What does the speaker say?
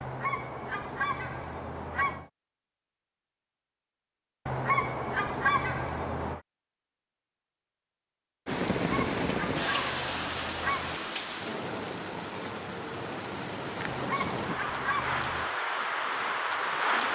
(no speech)